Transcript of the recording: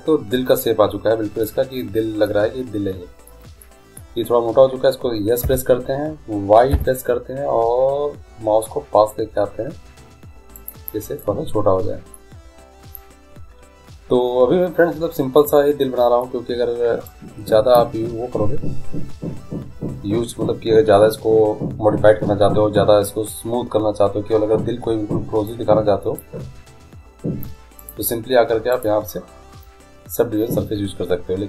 तो दिल का शेप आ चुका है बिल्कुल इसका, कि दिल लग रहा है कि दिल है ये थोड़ा मोटा हो चुका है। इसको यस प्रेस करते हैं, वाई प्रेस करते हैं और माउस को पास लेके आते हैं जिससे थोड़ा छोटा हो जाए। तो अभी मैं फ्रेंड्स मतलब सिंपल सा ही दिल बना रहा हूँ, क्योंकि अगर ज़्यादा आप वो करोगे यूज मतलब कि अगर ज़्यादा इसको मॉडिफाइड करना चाहते हो, ज़्यादा इसको स्मूथ करना चाहते हो, केवल अगर दिल को बिल्कुल क्लोजली दिखाना चाहते हो तो सिंपली आकर के आप यहाँ से सब डिवीजन सरफेस यूज कर सकते हो।